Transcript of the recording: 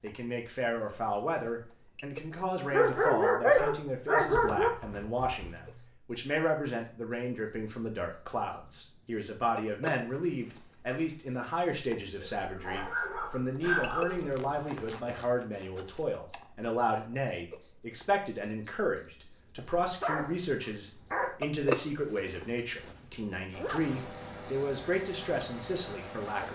They can make fair or foul weather, and can cause rain to fall by painting their faces black and then washing them, which may represent the rain dripping from the dark clouds. Here is a body of men relieved, at least in the higher stages of savagery, from the need of earning their livelihood by hard manual toil, and allowed, nay, expected and encouraged, to prosecute researches into the secret ways of nature. In 1893, there was great distress in Sicily for lack of